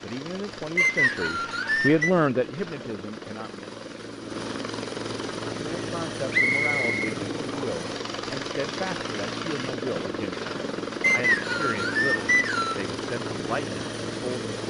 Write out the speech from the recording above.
But even in the 20th century, we had learned that hypnotism cannot concepts of morality against his will, and steadfastly I shield my will against it. I have experienced little, save a sense of lightness and fullness